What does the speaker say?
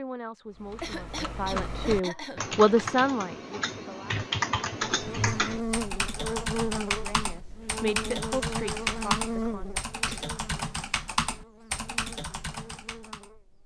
Everyone else was motionless and silent too. Well, the sunlight, made fitful streaks across the continent.